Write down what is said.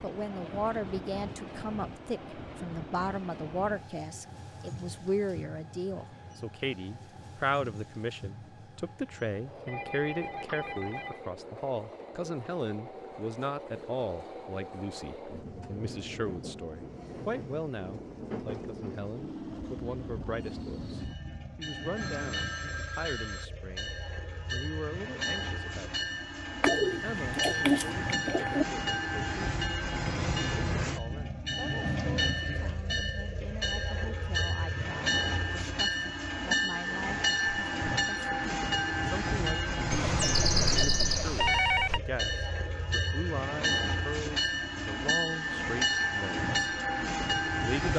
But when the water began to come up thick from the bottom of the water cask, it was wearier a deal. So Katie, proud of the commission, took the tray and carried it carefully across the hall. Cousin Helen was not at all like Lucy in Mrs. Sherwood's story. Quite well now, replied Cousin Helen, with one of her brightest looks. He was run down, tired in the spring, and we were a little anxious about him. With blue eyes and curls, with a long, straight nose. Lady